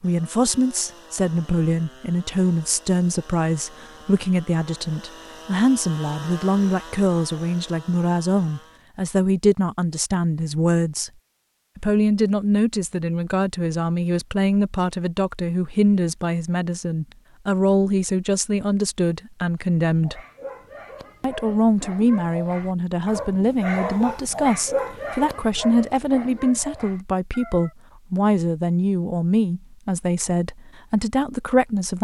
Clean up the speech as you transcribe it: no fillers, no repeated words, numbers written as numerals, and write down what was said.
"Reinforcements?" said Napoleon in a tone of stern surprise, looking at the adjutant, a handsome lad with long black curls arranged like Murat's own, as though he did not understand his words. Napoleon did not notice that in regard to his army he was playing the part of a doctor who hinders by his medicine, a role he so justly understood and condemned. Right or wrong to remarry while one had a husband living they did not discuss, for that question had evidently been settled by people, wiser than you or me, as they said, and to doubt the correctness of